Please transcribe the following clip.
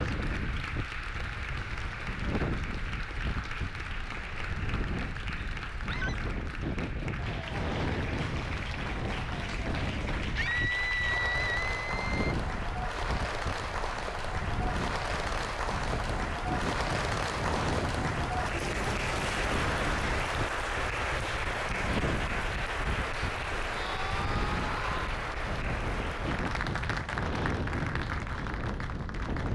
(no speech)